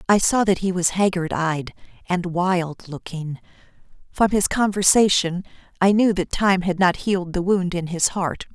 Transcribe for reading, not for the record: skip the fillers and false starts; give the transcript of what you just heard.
I saw that he was haggard-eyed and wild-looking. From his conversation, I knew that time had not healed the wound in his heart